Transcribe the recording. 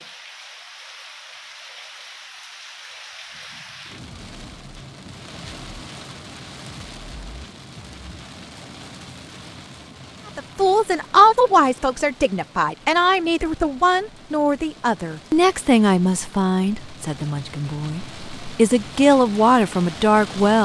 The fools and all the wise folks are dignified, and I'm neither the one nor the other. The next thing I must find, said the Munchkin boy, is a gill of water from a dark well.